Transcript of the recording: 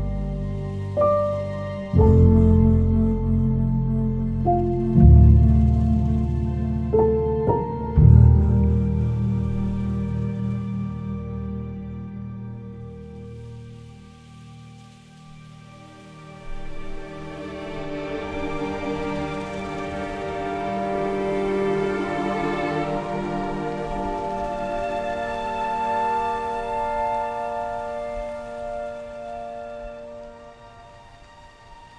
(no speech)